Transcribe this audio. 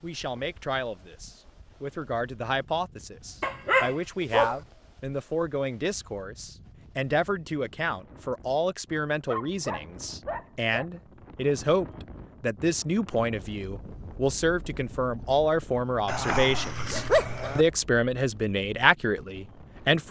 We shall make trial of this, with regard to the hypothesis, by which we have, in the foregoing discourse, endeavored to account for all experimental reasonings, and it is hoped that this new point of view will serve to confirm all our former observations. The experiment has been made accurately and